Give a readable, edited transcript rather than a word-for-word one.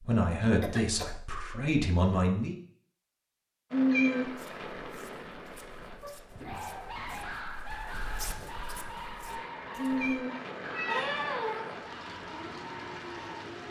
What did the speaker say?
When I heard this, I prayed him on my knee.